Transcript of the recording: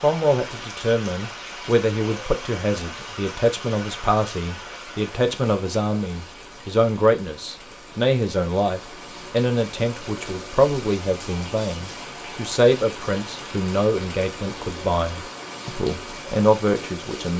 Cromwell had to determine whether he would put to hazard the attachment of his party, the attachment of his army, his own greatness, nay his own life, in an attempt which would probably have been vain, to save a prince whom no engagement could bind, and of virtues which are